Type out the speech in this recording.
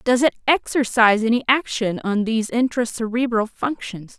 Does it exercise any action on these intracerebral functions?